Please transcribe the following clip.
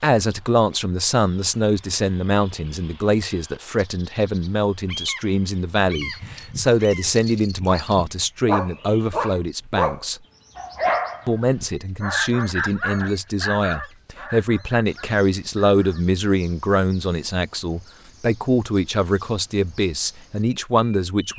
as at a glance from the sun the snows descend the mountains and the glaciers that threatened heaven melt into streams in the valley, so there descended into my heart a stream that overflowed its banks, torments it and consumes it in endless desire. Every planet carries its load of misery and groans on its axle. They call to each other across the abyss, and each wonders which